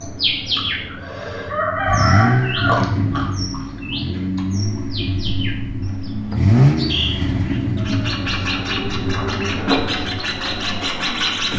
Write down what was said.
(no speech)